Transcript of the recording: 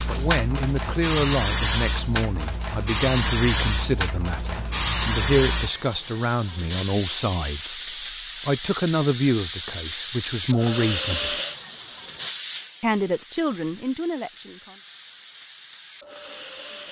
When, in the clearer light of next morning, I began to reconsider the matter, and to hear it discussed around me on all sides, I took another view of the case, which was more reasonable. Candidates' children into an election contest.